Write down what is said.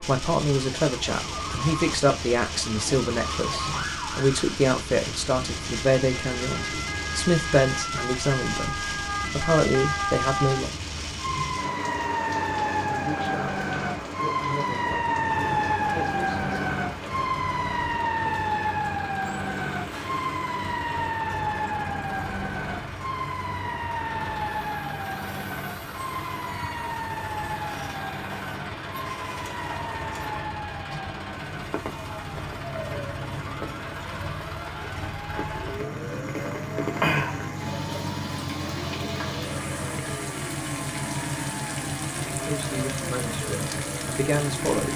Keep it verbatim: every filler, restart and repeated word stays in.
My partner was a clever chap, and he fixed up the axe and the silver necklace, and we took the outfit and started for the Verde Canyon. Smith bent and examined them. Apparently, they had no lock. I began as follows.